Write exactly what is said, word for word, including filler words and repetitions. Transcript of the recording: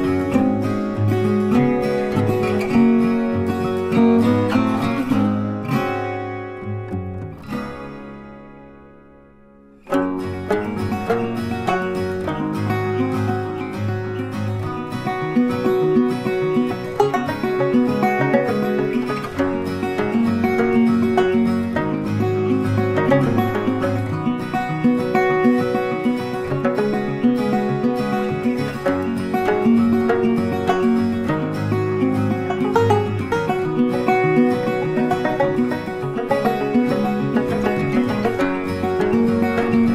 (no speech)